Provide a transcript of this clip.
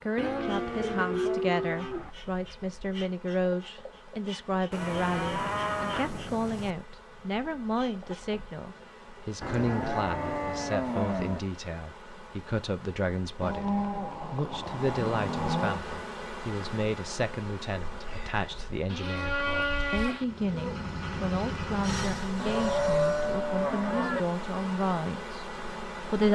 Curry clapped his hands together, writes Mr. Minnigerode in describing the rally, and kept calling out, "Never mind the signal." His cunning plan is set forth in detail. He cut up the dragon's body. Much to the delight of his family, he was made a second lieutenant attached to the engineering corps. In the beginning, when old Flounder engaged him to accompany his daughter on rides, but his